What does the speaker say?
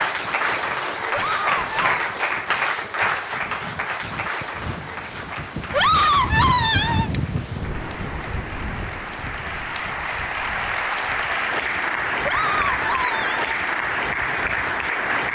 (no speech)